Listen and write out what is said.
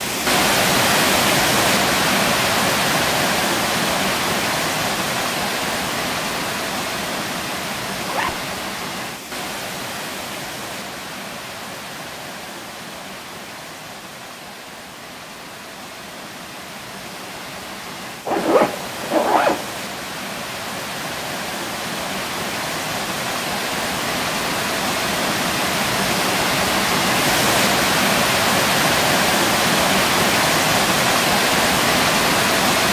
(no speech)